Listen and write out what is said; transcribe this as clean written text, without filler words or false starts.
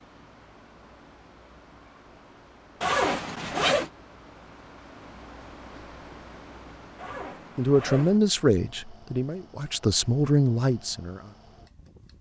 Into a tremendous rage that he might watch the smoldering lights in her eyes.